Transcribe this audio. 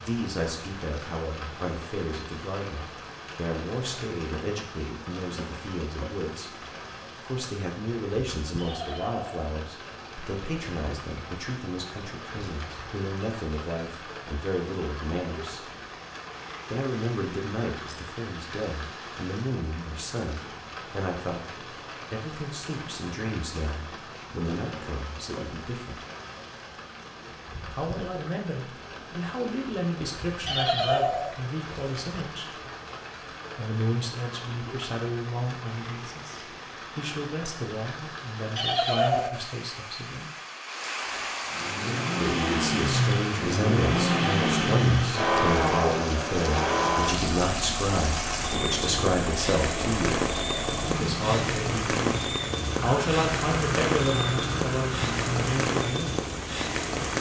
These I speak of, however, are the affairs of the garden. They are more staid and educated than those of the fields and woods. Of course, they have near relations amongst the wildflowers. They patronize them and treat them as country cousins who know nothing of life and very little of manners. Then I remembered that night was the fairies' day, and the moon their sun, and I thought, everything sleeps and dreams now. When the night comes, it will be different. How well I remember it, and how little any description I can write can recall his image. When the moon stretched beneath the shadowy mountain breezes, he showed rest the water, and then he climbed the crystal steps again. You could see a strange resemblance, almost oneness, between the flower and the fairy, which you could not describe, but which described itself to you. It was hard to believe. How shall I find the beggar that I must follow from the